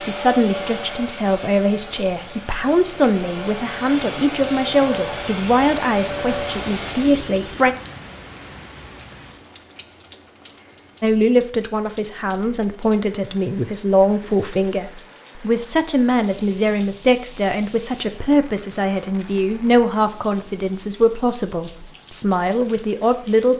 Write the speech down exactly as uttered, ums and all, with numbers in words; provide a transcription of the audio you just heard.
He suddenly stretched himself over his chair. He pounced on me with a hand on each of my shoulders. His wild eyes questioned me fiercely. Frank slowly lifted one of his hands and pointed at me with his long forefinger. With such a man as Miserrimus Dexter, and with such a purpose as I had in view, no half-confidences were possible. The smile, with the odd little